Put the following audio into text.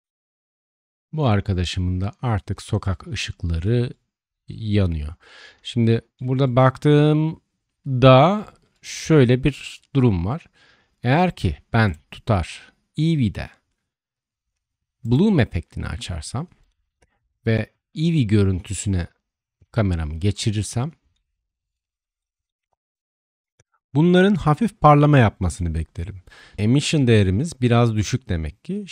Bu arkadaşımın da artık sokak ışıkları yanıyor. Şimdi burada baktığımda şöyle bir durum var. Eğer ki ben tutar Eevee'de Bloom efektini açarsam ve Eevee görüntüsüne kameramı geçirirsem bunların hafif parlama yapmasını beklerim. Emission değerimiz biraz düşük demek ki.